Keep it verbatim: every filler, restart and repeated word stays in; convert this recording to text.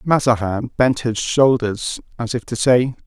Mazarin bent his shoulders as if to say,